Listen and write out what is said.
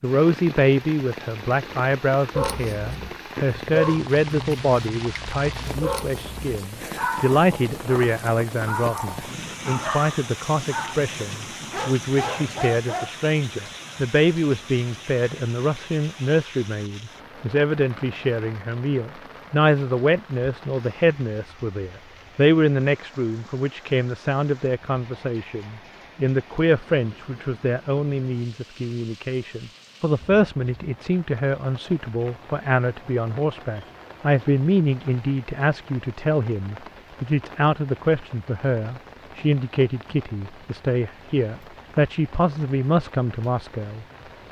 The rosy baby with her black eyebrows and hair, her sturdy red little body with tight blue-flesh skin, delighted Darya Alexandrovna, in spite of the cross expression with which she stared at the stranger. The baby was being fed, and the Russian nursery maid was evidently sharing her meal. Neither the wet nurse nor the head nurse were there. They were in the next room, from which came the sound of their conversation, in the queer French which was their only means of communication. For the first minute it seemed to her unsuitable for Anna to be on horseback. I have been meaning indeed to ask you to tell him that it's out of the question for her, she indicated Kitty, to stay here, that she positively must come to Moscow,